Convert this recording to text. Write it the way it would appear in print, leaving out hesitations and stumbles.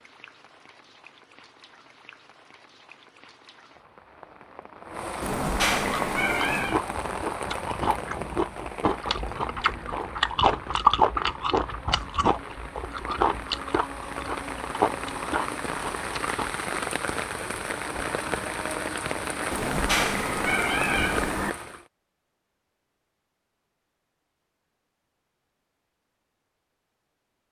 (no speech)